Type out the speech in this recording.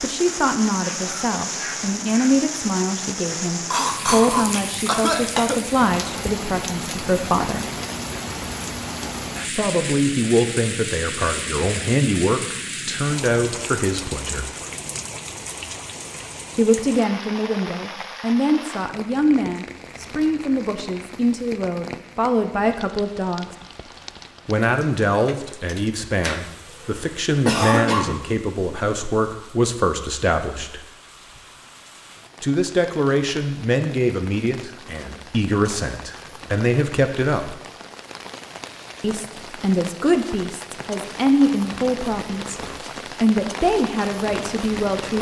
But she thought not of herself, and the animated smile she gave him told how much she felt herself obliged for the preference of her father. Probably he will think that they are part of your own handiwork, turned out for his pleasure. She looked again from the window, and then saw a young man spring from the bushes into the road, followed by a couple of dogs. When Adam Delved and Eve Spann, the fiction that man is incapable of housework was first established. To this declaration, men gave immediate and eager assent, and they have kept it up. Beasts, and as good beasts as any in the whole province, and that they had a right to be well treated.